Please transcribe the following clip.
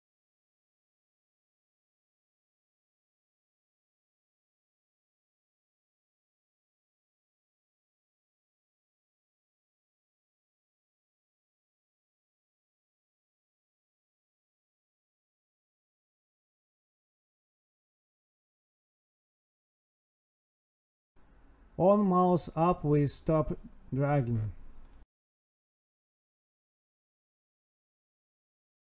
On mouse up we stop dragging.